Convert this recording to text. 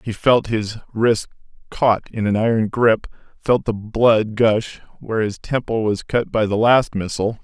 He felt his wrist caught in an iron grip, felt the blood gush where his temple was cut by the last missile.